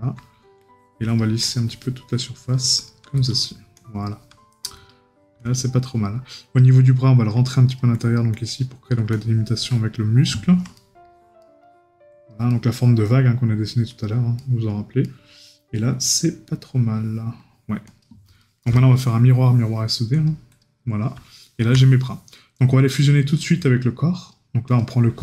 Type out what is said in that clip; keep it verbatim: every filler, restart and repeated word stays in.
Voilà. Et là, on va lisser un petit peu toute la surface, comme ceci. Voilà. Là, c'est pas trop mal. Au niveau du bras, on va le rentrer un petit peu à l'intérieur, donc ici, pour créer donc, la délimitation avec le muscle. Voilà, donc la forme de vague hein, qu'on a dessinée tout à l'heure, hein, vous vous en rappelez. Et là, c'est pas trop mal. Là. Ouais. Donc maintenant, on va faire un miroir, miroir S E D. Hein. Voilà. Et là, j'ai mes bras. Donc on va les fusionner tout de suite avec le corps. Donc là, on prend le corps.